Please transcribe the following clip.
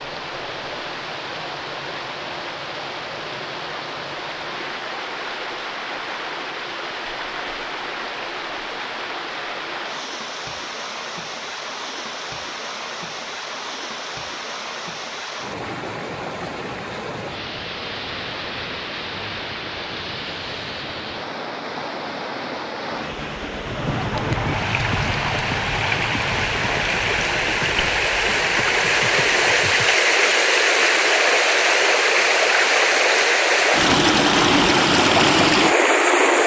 (no speech)